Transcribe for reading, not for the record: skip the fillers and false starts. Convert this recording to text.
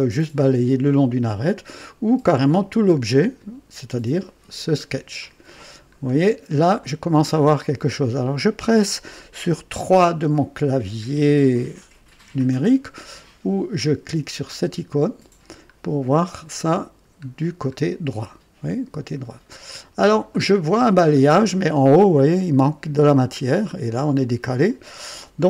juste balayer le long d'une arête, ou carrément tout l'objet, c'est-à-dire ce sketch. Vous voyez, là, je commence à voir quelque chose. Alors, je presse sur 3 de mon clavier numérique, ou je clique sur cette icône pour voir ça du côté droit. Vous voyez, côté droit. Alors, je vois un balayage, mais en haut, vous voyez, il manque de la matière, et là, on est décalé. Donc,